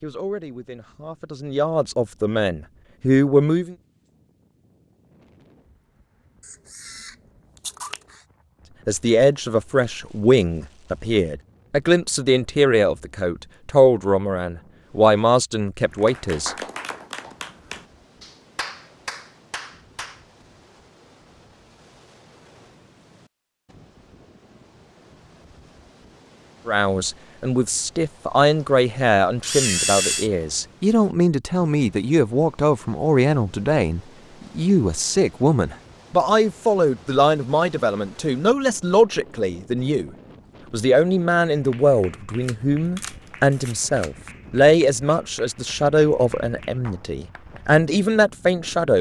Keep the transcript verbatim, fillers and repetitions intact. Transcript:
He was already within half a dozen yards of the men, who were moving as the edge of a fresh wing appeared. A glimpse of the interior of the coat told Romoran why Marsden kept waiters. Brows, and with stiff iron grey hair untrimmed about the ears. You don't mean to tell me that you have walked over from Oriental to Dane? You a sick woman. But I followed the line of my development too, no less logically than you. Was the only man in the world between whom and himself lay as much as the shadow of an enmity, and even that faint shadow